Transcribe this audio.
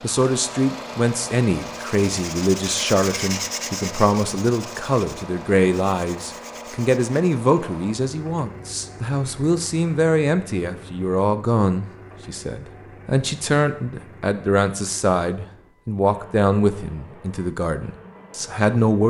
The sort of street whence any crazy religious charlatan who can promise a little color to their grey lives can get as many votaries as he wants. The house will seem very empty after you are all gone, she said. And she turned at Durrance's side and walked down with him into the garden. I had no words.